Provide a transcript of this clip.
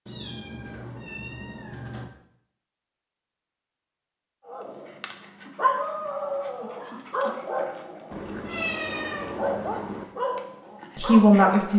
He will not refuse.